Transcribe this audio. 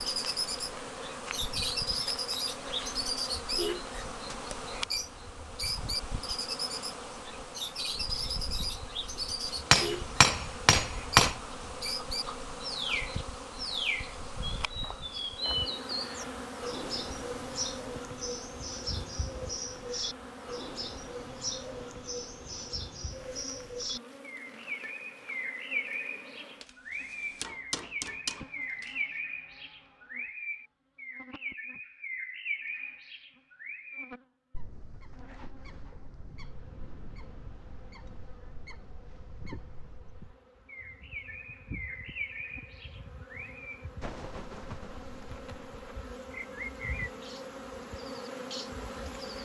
(no speech)